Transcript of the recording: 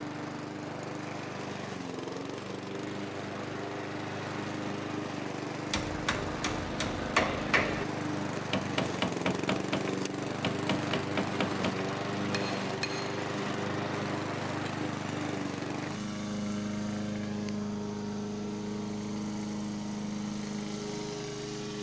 (no speech)